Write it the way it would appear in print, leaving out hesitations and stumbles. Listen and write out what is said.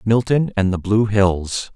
Milton and the Blue Hills.